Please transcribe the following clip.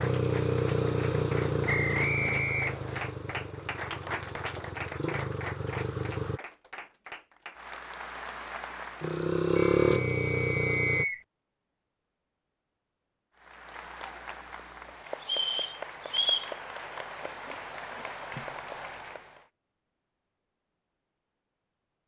(no speech)